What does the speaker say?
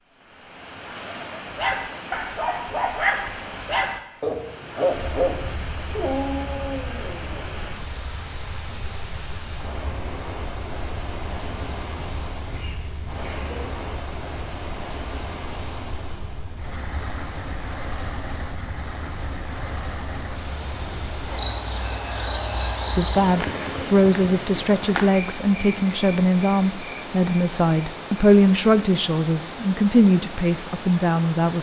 His Bab rose as if to stretch his legs, and taking Sherbet's arm, led him aside. Napoleon shrugged his shoulders and continued to pace up and down without